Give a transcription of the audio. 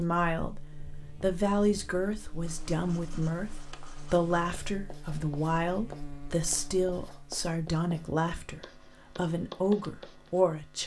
mild. The valley's girth was dumb with mirth, the laughter of the wild, the still, sardonic laughter of an ogre or a child.